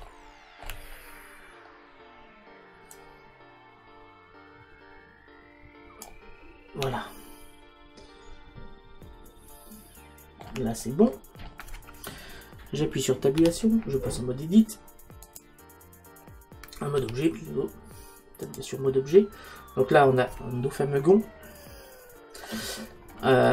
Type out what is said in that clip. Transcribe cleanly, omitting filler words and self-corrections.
Voilà. Là c'est bon. J'appuie sur tabulation, je passe en mode edit. En mode objet plutôt. Tabulation mode objet. Donc là on a nos fameux gonds.